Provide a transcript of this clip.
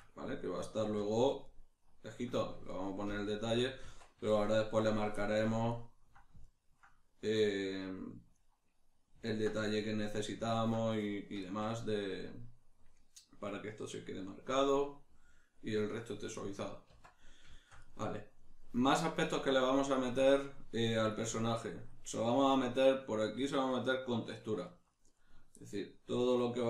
¿vale? Que va a estar luego lejito, lo vamos a poner en el detalle, pero ahora después le marcaremos el detalle que necesitamos y demás para que esto se quede marcado y el resto esté suavizado. Vale, más aspectos que le vamos a meter al personaje. Se lo vamos a meter por aquí, se lo vamos a meter con textura. Es decir, todo lo que